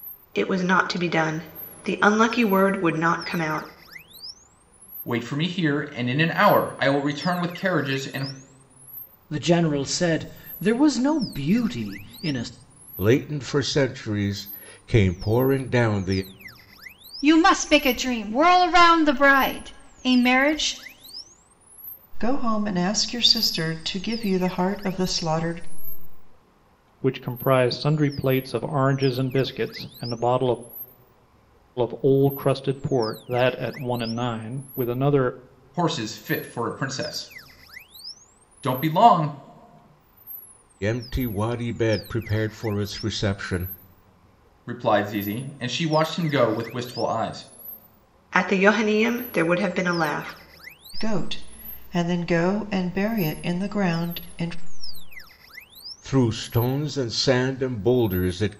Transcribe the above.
It was not to be done. The unlucky word would not come out. Wait for me here, and in an hour I will return with carriages and... The general said there was no beauty in a... Latent for centuries came pouring down the... You must make a dream. Whirl around the bride. A marriage... Go home and ask your sister to give you the heart of the slaughtered... which comprised sundry plates of oranges and biscuits, and a bottle of old crusted port, that at 1 9, with another... Horses fit for a princess. Don't be long. The empty wadi bed prepared for its reception, replied Zizi, and she watched him go with wistful eyes. At the Johanneum there would have been a laugh. Goat, and then go and bury it in the ground and... Through stones and sand and boulders it...